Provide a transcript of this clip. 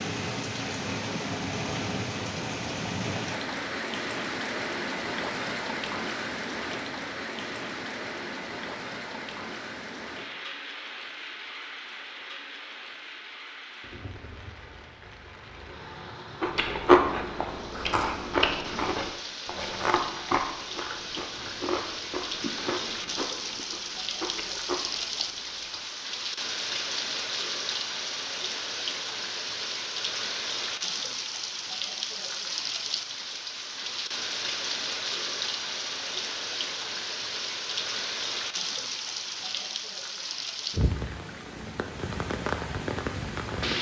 (no speech)